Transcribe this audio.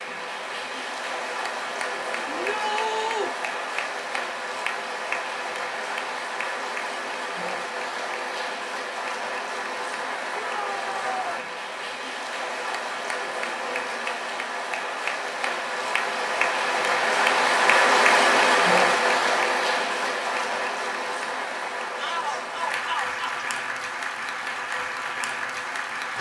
(no speech)